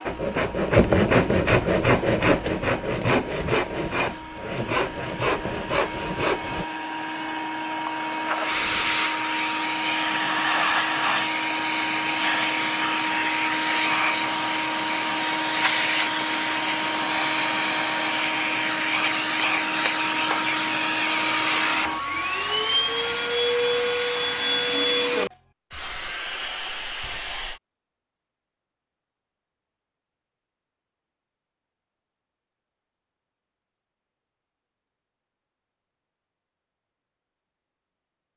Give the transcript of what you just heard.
(no speech)